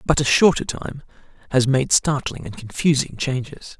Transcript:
but a shorter time has made startling and confusing changes.